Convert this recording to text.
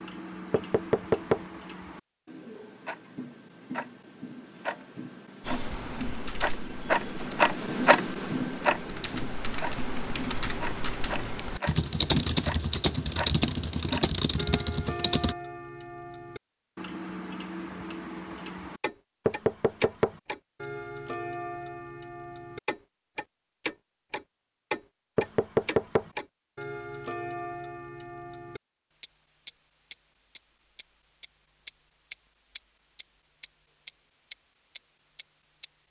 (no speech)